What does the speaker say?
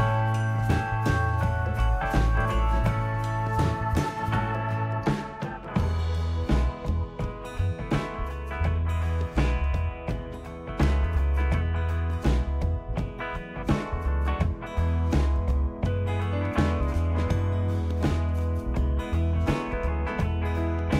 (no speech)